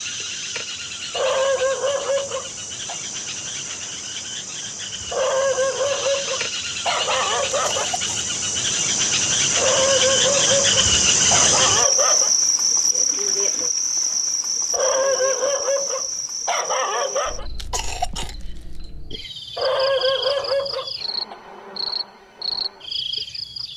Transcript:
(no speech)